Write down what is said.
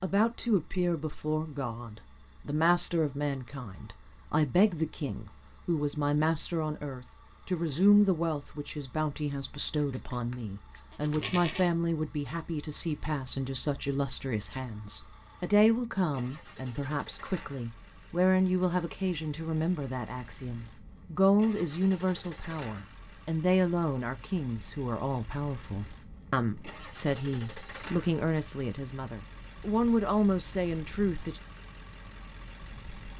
About to appear before God, the master of mankind, I beg the king, who was my master on earth, to resume the wealth which his bounty has bestowed upon me, and which my family would be happy to see pass into such illustrious hands. A day will come, and perhaps quickly, wherein you will have occasion to remember that axiom. Gold is universal power, and they alone are kings who are all-powerful. Said he, looking earnestly at his mother. One would almost say in truth that